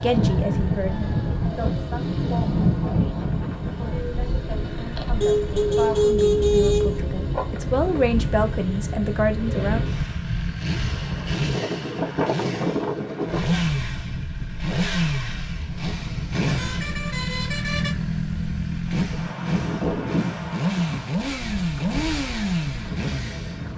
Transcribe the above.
Genji, as he heard. Its well-arranged balconies and the gardens around